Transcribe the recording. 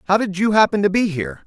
How did you happen to be here?